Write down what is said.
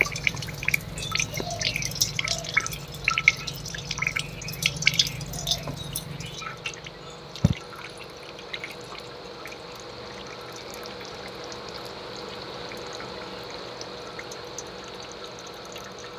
(no speech)